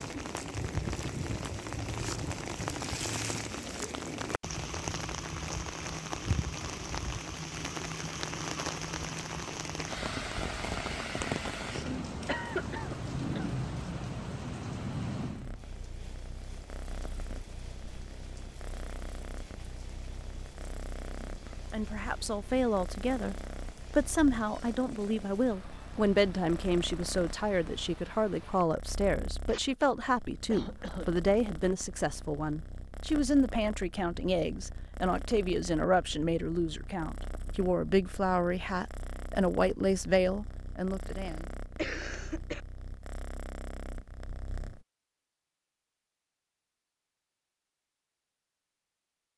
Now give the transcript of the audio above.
And perhaps I'll fail altogether. But somehow I don't believe I will. When bedtime came, she was so tired that she could hardly crawl upstairs, but she felt happy too, for the day had been a successful one. She was in the pantry counting eggs, and Octavia's interruption made her lose her count. He wore a big flowery hat and a white lace veil, and looked at Anne.